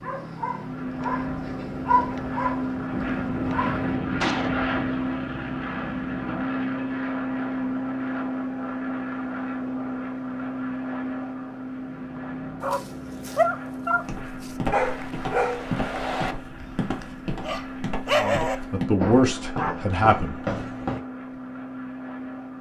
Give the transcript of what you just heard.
But the worst had happened.